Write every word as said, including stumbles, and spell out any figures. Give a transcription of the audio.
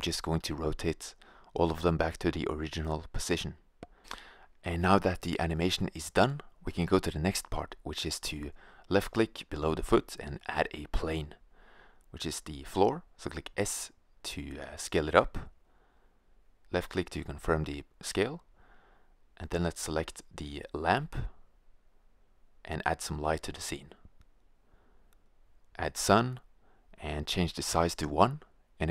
just going to rotate all of them back to the original position. And now that the animation is done, we can go to the next part, which is to left click below the foot and add a plane, which is the floor. So click S to uh, scale it up, left click to confirm the scale, and then let's select the lamp and add some light to the scene. Add sun and change the size to one.